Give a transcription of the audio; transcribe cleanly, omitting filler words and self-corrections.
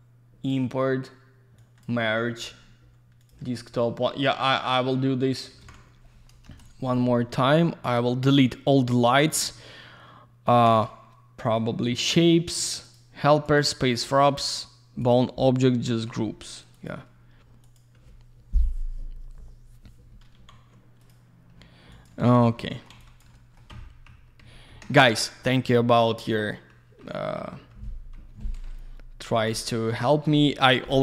import merge desktop one. Yeah, I will do this one more time. I will delete all the lights, probably shapes, helper, space props, bound object, just groups. Yeah. Okay. Guys, thank you about your tries to help me.